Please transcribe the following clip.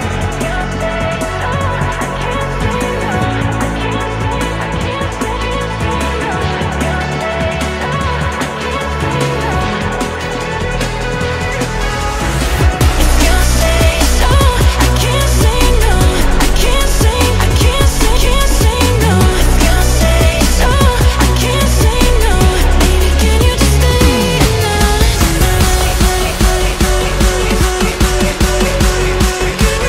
(no speech)